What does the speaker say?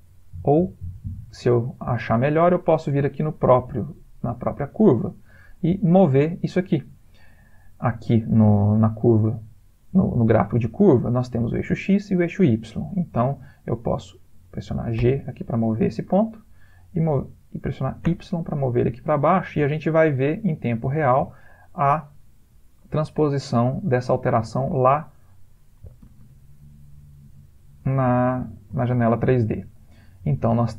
Ou, se eu achar melhor, eu posso vir aqui na própria curva e mover isso aqui. Aqui na curva, no gráfico de curva, nós temos o eixo X e o eixo Y. Então, eu posso pressionar G aqui para mover esse ponto e pressionar Y para mover ele aqui para baixo, e a gente vai ver em tempo real a transposição dessa alteração lá na janela 3D. Então, nós